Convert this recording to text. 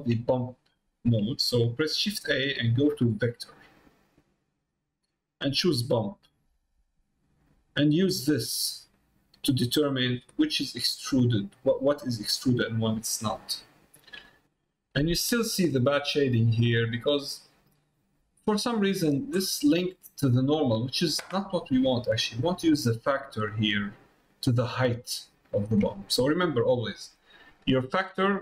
the bump mode. So press Shift A and go to vector and choose bump, and use this to determine which is extruded, what is extruded and what it's not. And you still see the bad shading here because for some reason this linked to the normal, which is not what we want actually. We want to use the factor here to the height of the bump. So remember always, your factor